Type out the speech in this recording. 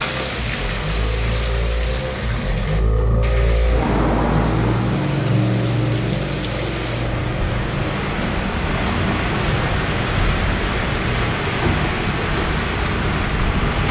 (no speech)